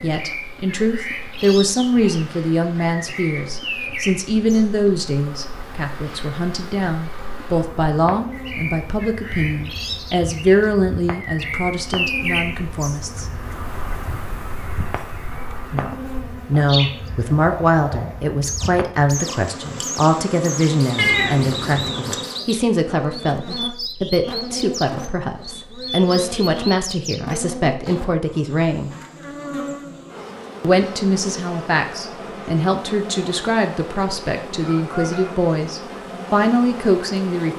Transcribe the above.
Yet, in truth, there was some reason for the young man's fears, since even in those days, Catholics were hunted down, both by law and by public opinion, as virulently as Protestant nonconformists. No, with Mark Wilder, it was quite out of the question. Altogether visionary and impracticable. He seems a clever fellow. A bit too clever, perhaps. And was too much master here, I suspect, in poor Dickie's reign. Went to Mrs. Halifax and helped her to describe the prospect to the inquisitive boys, finally coaxing the